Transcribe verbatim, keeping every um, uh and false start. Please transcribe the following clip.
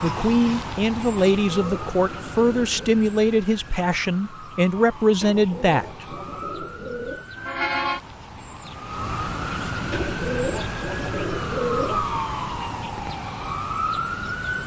The queen and the ladies of the court further stimulated his passion and represented that.